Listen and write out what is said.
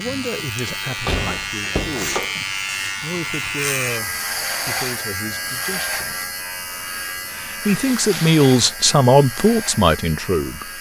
I wonder if his appetite will fall, or if it will alter his digestion. He thinks at meals some odd thoughts might intrude,